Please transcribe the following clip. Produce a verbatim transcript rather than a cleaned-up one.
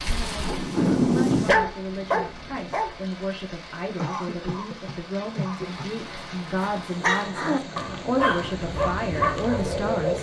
Religion of Christ and worship of idols, or the belief of the Romans and Greeks in gods and goddesses, or the worship of fire or the stars,